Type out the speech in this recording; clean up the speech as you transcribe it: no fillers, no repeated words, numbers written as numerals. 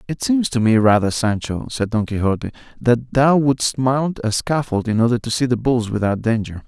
"It seems to me rather, Sancho," said Don Quixote, "that thou wouldst mount a scaffold in order to see the bulls without danger."